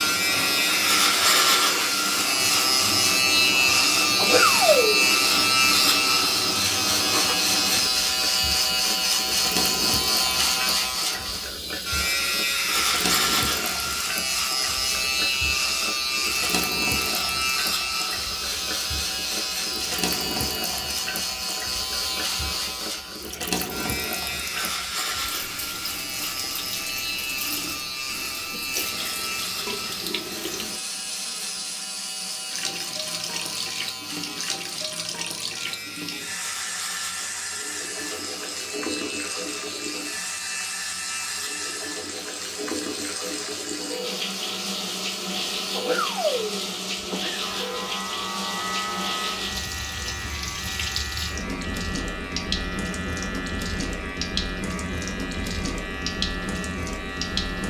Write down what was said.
(no speech)